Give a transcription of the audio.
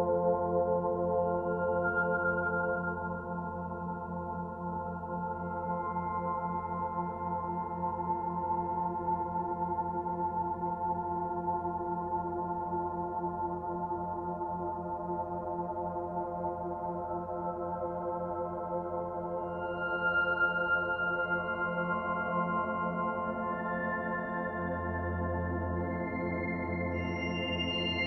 (no speech)